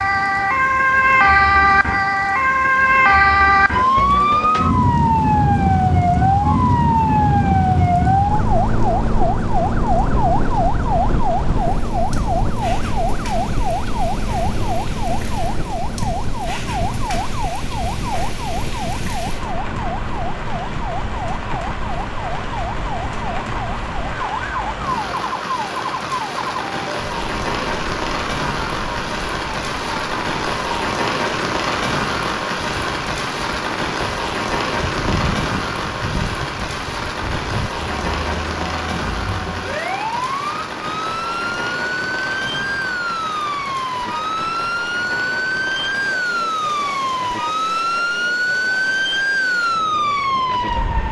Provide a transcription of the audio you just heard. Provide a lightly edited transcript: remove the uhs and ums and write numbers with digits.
(no speech)